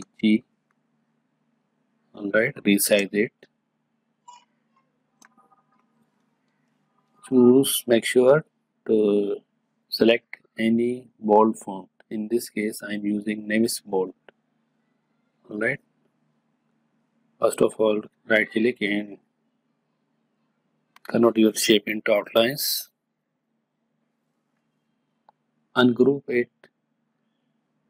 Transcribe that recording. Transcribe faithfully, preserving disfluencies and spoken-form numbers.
G. Alright, resize it. Choose, make sure to select any bold font. In this case, I am using Nevis Bold. Alright. First of all, right click and convert your shape into outlines. Ungroup it